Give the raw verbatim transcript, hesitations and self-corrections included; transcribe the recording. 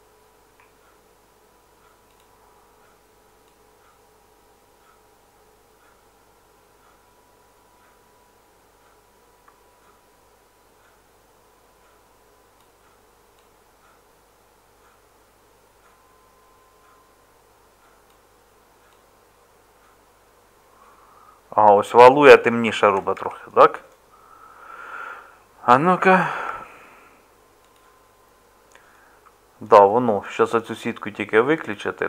Ага, ось валує темніше робить трохи, так? А ну-ка. Да, воно. Зараз оцю сітку тільки виключити.